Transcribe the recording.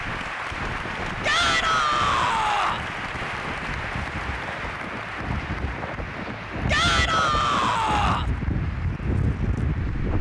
(no speech)